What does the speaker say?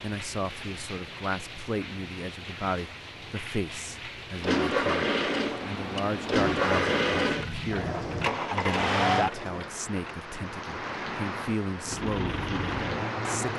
and I saw through a sort of glass plate near the edge of the body, the face, as we went through it, and a large dark muzzle appeared, and then a long metallic snake of tentacle came feeling slowly through the hole,